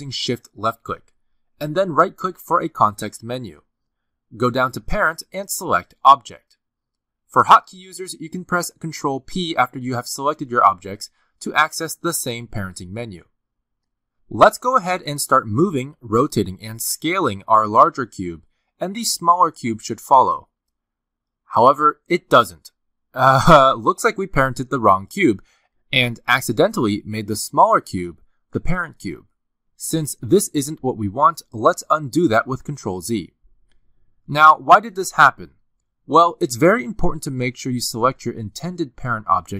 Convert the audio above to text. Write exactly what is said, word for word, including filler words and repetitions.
Shift left click, and then right click for a context menu. Go down to Parent and select Object. For hotkey users, you can press control P after you have selected your objects to access the same parenting menu. Let's go ahead and start moving, rotating, and scaling our larger cube, and the smaller cube should follow. However, it doesn't. Uh, looks like we parented the wrong cube, and accidentally made the smaller cube the parent cube. Since this isn't what we want, let's undo that with control Z. Now, why did this happen? Well, it's very important to make sure you select your intended parent object